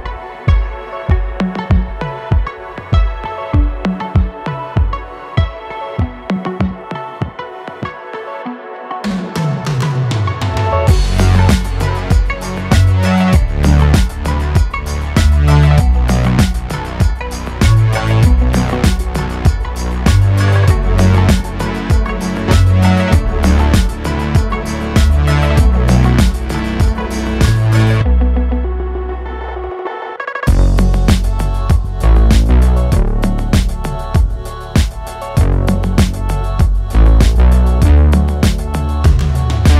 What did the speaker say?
(no speech)